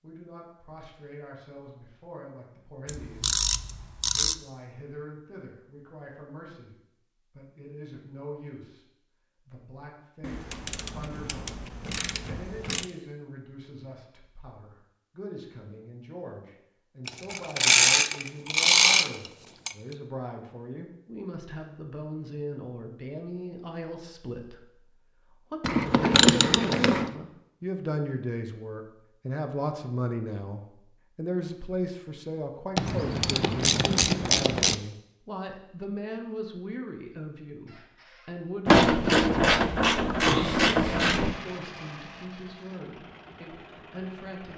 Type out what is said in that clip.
We do not prostrate ourselves before it like the poor Indians. We fly hither and thither. We cry for mercy, but it is of no use. The black thing thunders on, and in its reason reduces us to powder. Good is coming in George, and so by the way is the powder. There's a bribe for you. We must have the bones in, or dammy, I'll split. What? You have done your day's work, and have lots of money now. And there is a place for sale quite close to the Why, the man was weary of you, and would have forced him to keep his word, and frantic